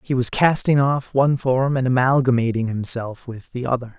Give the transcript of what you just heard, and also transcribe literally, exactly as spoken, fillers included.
He was casting off one form and amalgamating himself with the other.